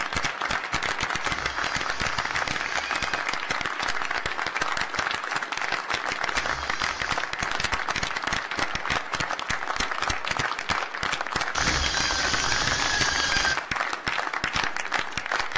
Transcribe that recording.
(no speech)